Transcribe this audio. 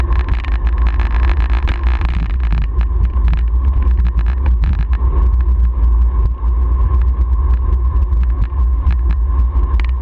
(no speech)